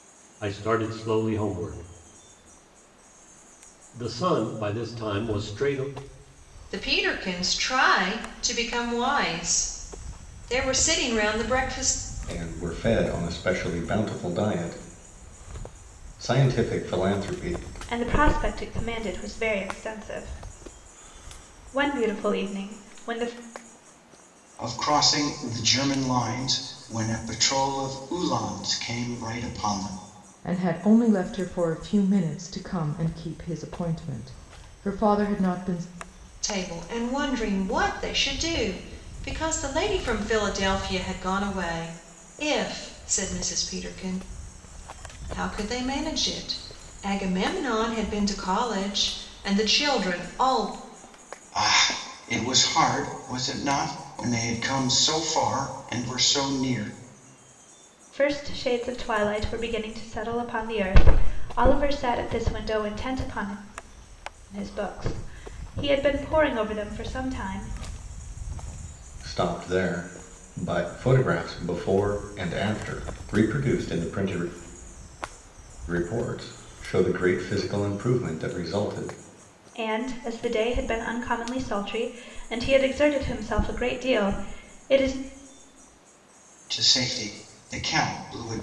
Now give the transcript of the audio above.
I started slowly homeward. The sun, by this time, was straight up. The Peterkins tried to become wise. They were sitting round the breakfast and were fed on a specially bountiful diet. Scientific philanthropy and the prospect it commanded was very extensive. One beautiful evening, when of crossing the German lines, when a patrol of Uhlans came right upon them, and had only left her for a few minutes to come and keep his appointment. Her father had not been table and wondering what they should do, because the lady from Philadelphia had gone away. If, said Mrs. Peterkin, how could they manage it? Agamemnon had been to college, and the children all... it was hard, was it not, when they had come so far and were so near? First shades of twilight were beginning to settle upon the earth. Oliver sat at this window intent upon his books. He had been poring over them for some time. Stopped there, but photographs before and after, reproduced in the printed reports, show the great physical improvement that resulted. And, as the day had been uncommonly sultry, and he had exerted himself a great deal, it is... To safety, the Count blew a